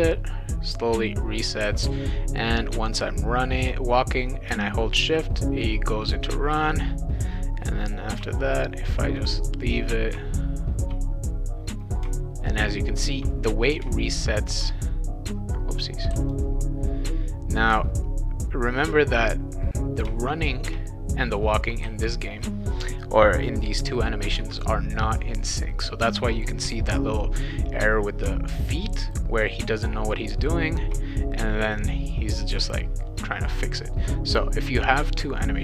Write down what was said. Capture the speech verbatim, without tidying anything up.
it, slowly resets, and once I'm running, walking, and I hold shift, it goes into run, and then after that, if I just leave it, and as you can see, the weight resets. Oopsies. Now, remember that the running and the walking in this game, or in these two animations, are not in sync. So that's why you can see that little error with the feet where he doesn't know what he's doing, and then he's just like trying to fix it. So if you have two animations